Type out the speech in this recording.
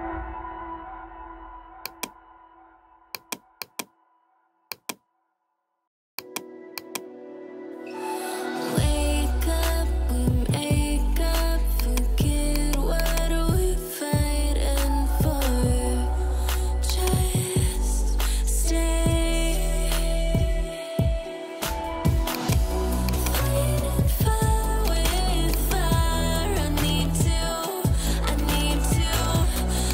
(no speech)